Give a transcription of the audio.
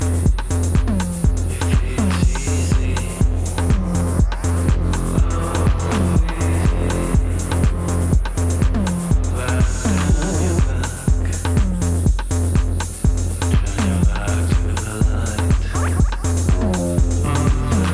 (no speech)